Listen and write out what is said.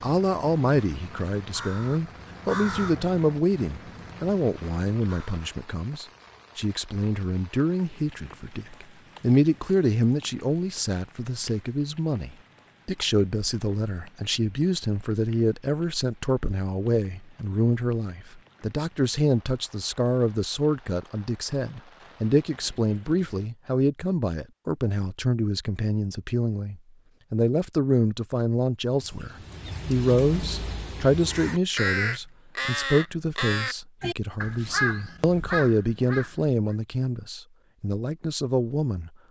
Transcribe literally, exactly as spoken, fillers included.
"Allah Almighty!" he cried despairingly. "Help me through the time of waiting, and I won't whine when my punishment comes." She explained her enduring hatred for Dick, and made it clear to him that she only sat for the sake of his money. Dick showed Bessie the letter, and she abused him for that he had ever sent Torpenhow away and ruined her life. The doctor's hand touched the scar of the sword cut on Dick's head, and Dick explained briefly how he had come by it. Torpenhow turned to his companions appealingly, and they left the room to find lunch elsewhere. He rose, tried to straighten his shoulders, and spoke to the face he could hardly see. Melancholia began to flame on the canvas, in the likeness of a woman